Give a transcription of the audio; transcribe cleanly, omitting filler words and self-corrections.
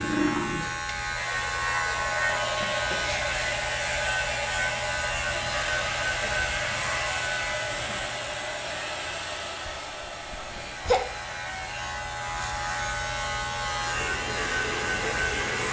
(no speech)